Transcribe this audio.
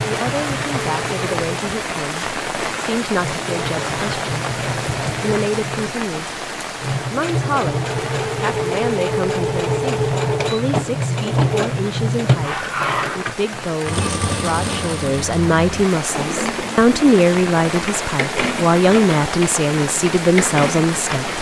The other, looking back over the way he had come, seemed not to hear Jed's question, and the native continued. Mine's Holland. Half man they come from Tennessee, fully 6 feet 4 inches in height, with big bones, broad shoulders, and mighty muscles. The mountaineer relighted his pipe, while young Matt and Sammy seated themselves on the step.